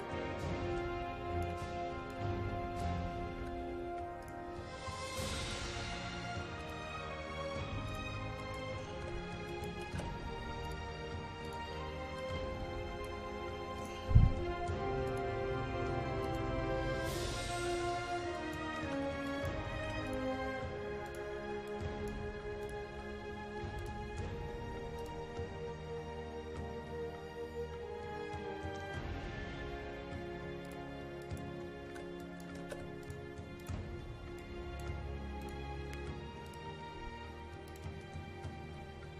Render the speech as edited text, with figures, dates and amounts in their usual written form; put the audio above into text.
(no speech)